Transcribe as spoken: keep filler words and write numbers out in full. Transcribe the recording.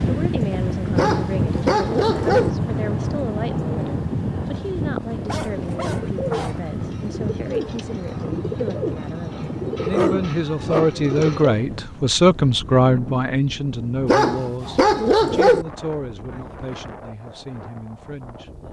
The worthy man was inclined to bring it to Jacob's house, for there was still a light in the window, but he did not like disturbing the other people in their beds, and so very considerately he left the matter alone. In England his authority, though great, was circumscribed by ancient and noble laws, which even the Tories would not patiently have seen him infringe.